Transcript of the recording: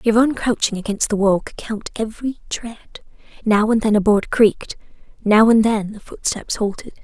Yvonne, crouching against the wall, could count every tread. Now and then a board creaked. Now and then the footsteps halted.